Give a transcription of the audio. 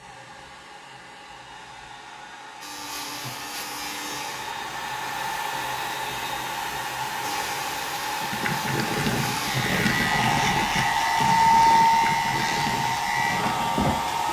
(no speech)